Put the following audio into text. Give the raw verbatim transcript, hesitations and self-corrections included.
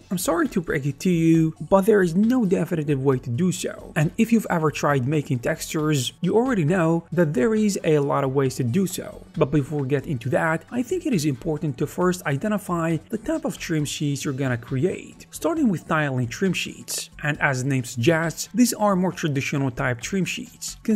I'm sorry to break it to you, but there is no definitive way to do so. And if you've ever tried making textures, you already know that there is a lot of ways to do so. But before we get into that, I think it is important to first identify the type of trim sheets you're gonna create, starting with tiling trim sheets. And as the name suggests, these are more traditional type trim sheets,